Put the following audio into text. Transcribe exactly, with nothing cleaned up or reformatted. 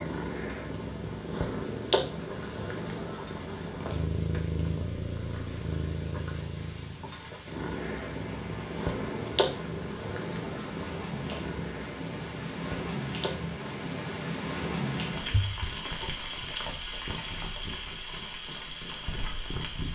(no speech)